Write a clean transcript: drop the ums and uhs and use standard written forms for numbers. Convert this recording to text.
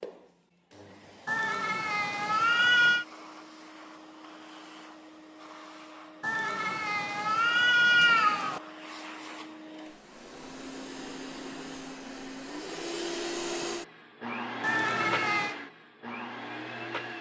(no speech)